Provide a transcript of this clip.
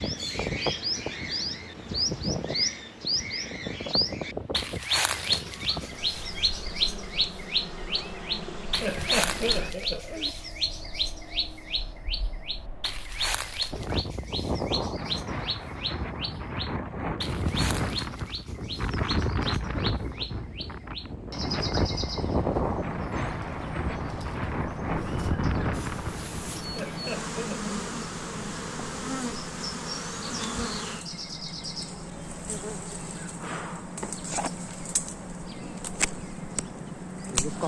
(no speech)